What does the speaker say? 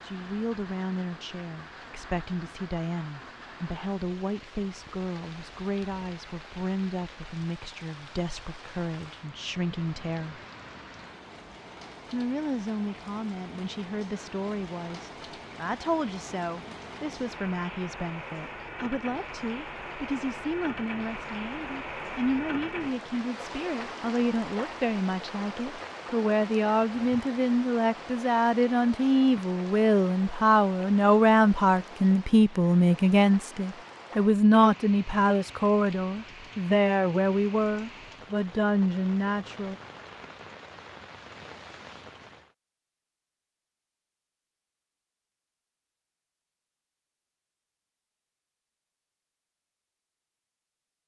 She wheeled around in her chair, expecting to see Diana, and beheld a white-faced girl whose great eyes were brimmed up with a mixture of desperate courage and shrinking terror. Marilla's only comment when she heard the story was, "I told you so." This was for Matthew's benefit. "I would love to, because you seem like an interesting lady, and you might even be a kindred spirit, although you don't look very much like it. For where the argument of intellect is added unto evil will and power, no rampart can the people make against it. There was not any palace corridor, there where we were, but dungeon natural."